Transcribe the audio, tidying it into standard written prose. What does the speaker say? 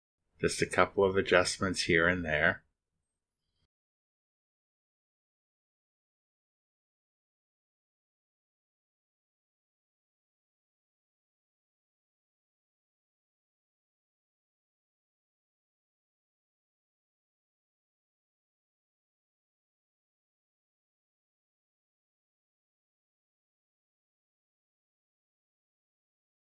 Just a couple of adjustments here and there.